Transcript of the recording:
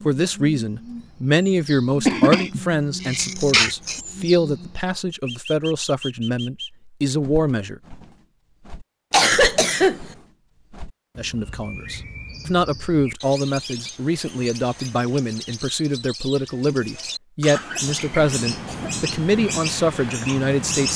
For this reason, many of your most ardent friends and supporters feel that the passage of the federal suffrage amendment is a war measure. Session of Congress. If not approved all the methods recently adopted by women in pursuit of their political liberty. Yet, Mr. President, the Committee on Suffrage of the United States